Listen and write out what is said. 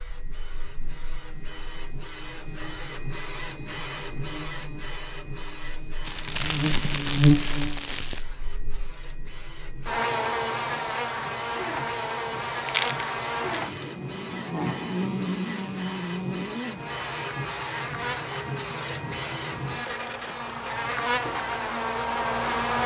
(no speech)